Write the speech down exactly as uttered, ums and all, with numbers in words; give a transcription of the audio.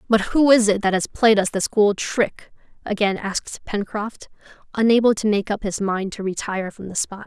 "But who is it that has played us this cruel trick?" again asked Pencroft, unable to make up his mind to retire from the spot.